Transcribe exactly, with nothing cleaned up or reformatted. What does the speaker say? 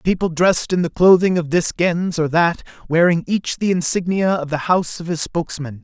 people dressed in the clothing of this gens or that, wearing each the insignia of the house of his spokesman.